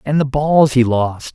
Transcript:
and the balls he lost.